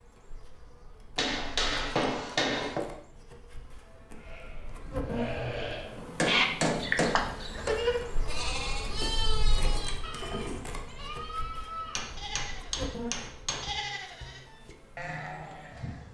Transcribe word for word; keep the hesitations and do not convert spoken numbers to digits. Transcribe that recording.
(no speech)